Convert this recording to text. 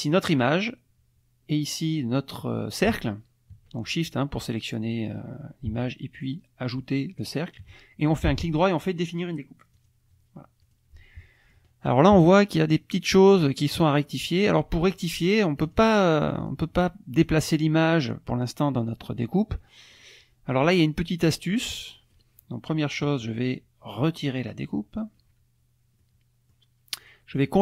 ici notre image, et ici notre cercle, donc Shift pour sélectionner l'image, et puis ajouter le cercle, et on fait un clic droit et on fait définir une découpe. Voilà. Alors là on voit qu'il y a des petites choses qui sont à rectifier. Alors pour rectifier, on peut pas déplacer l'image pour l'instant dans notre découpe. Alors là il y a une petite astuce. Donc première chose, je vais retirer la découpe. Je vais